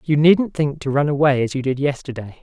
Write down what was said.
You needn't think to run away as you did yesterday.